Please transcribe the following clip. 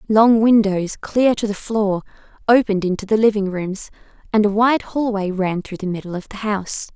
Long windows, clear to the floor, opened into the living rooms, and a wide hallway ran through the middle of the house.